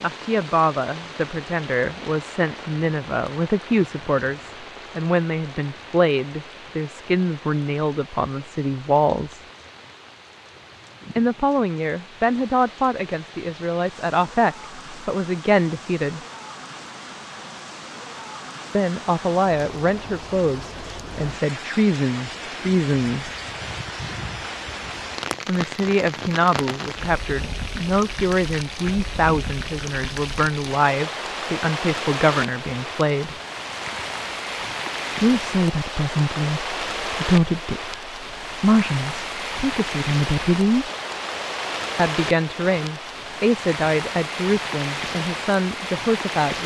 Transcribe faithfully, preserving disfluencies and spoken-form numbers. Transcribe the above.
Achiabava, the pretender, was sent to Nineveh with a few supporters, and when they had been flayed, their skins were nailed upon the city walls. In the following year, Ben-Hadad fought against the Israelites at Aphek, but was again defeated. Then Athaliah rent her clothes and said, "Treason, treason." When the city of Kinabu was captured, no fewer than three thousand prisoners were burned alive, the unfaithful governor being flayed. "We'll say that presently," retorted Dick. "Martians, take a seat on the bed, will you?" Had begun to reign. Asa died at Jerusalem, and his son Jehoshaphat